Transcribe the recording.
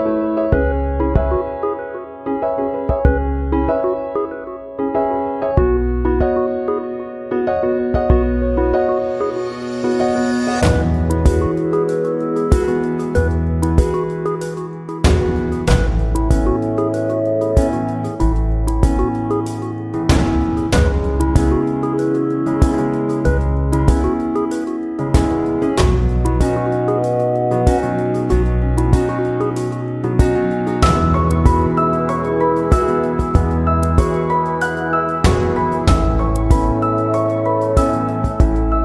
(no speech)